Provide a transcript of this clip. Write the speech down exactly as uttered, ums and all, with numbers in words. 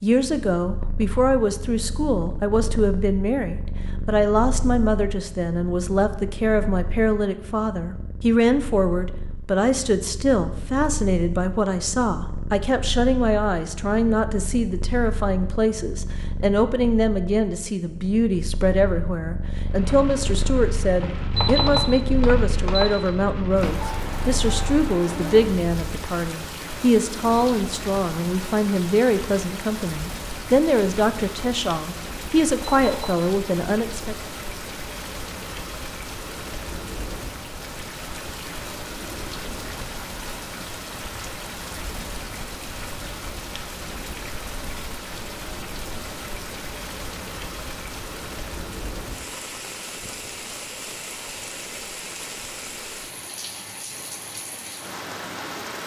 Years ago, before I was through school, I was to have been married, but I lost my mother just then and was left the care of my paralytic father. He ran forward, but I stood still, fascinated by what I saw. I kept shutting my eyes, trying not to see the terrifying places, and opening them again to see the beauty spread everywhere, until Mister Stewart said, "It must make you nervous to ride over mountain roads." Mister Struble is the big man of the party. He is tall and strong, and we find him very pleasant company. Then there is Doctor Teschall. He is a quiet fellow with an unexpected...